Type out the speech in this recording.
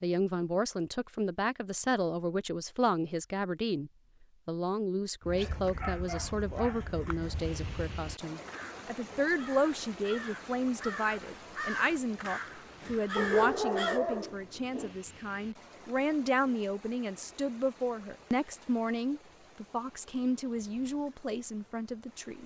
The young von Borselen took from the back of the settle over which it was flung his gabardine, the long, loose gray cloak that was a sort of overcoat in those days of queer costume. At the third blow she gave, the flames divided, and Eisenkopf, who had been watching and hoping for a chance of this kind, ran down the opening and stood before her. Next morning, the fox came to his usual place in front of the tree.